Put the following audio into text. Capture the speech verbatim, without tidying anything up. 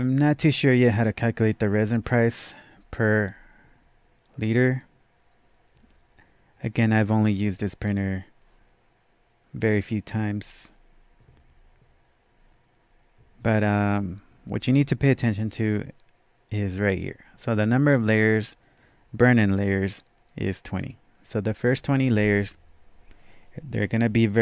I'm not too sure yet how to calculate the resin price per liter. Again, I've only used this printer very few times. But um, what you need to pay attention to is right here. So the number of layers, burn-in layers, is twenty. So the first twenty layers, they're going to be very